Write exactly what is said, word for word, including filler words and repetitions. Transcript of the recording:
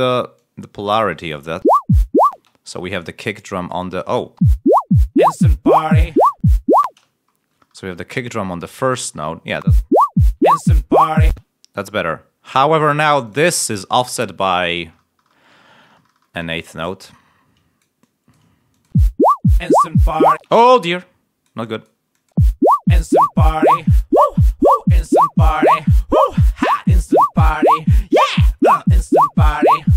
the, the polarity of that. So we have the kick drum on the... Oh! Instant party! So we have the kick drum on the first note. Yeah, that's... Instant party! That's better. However, now this is offset by an eighth note. Instant party! Oh dear! Not good. Instant party! Woo! Woo! Instant party! Woo! Ha! Instant party! Yeah! Uh, instant party!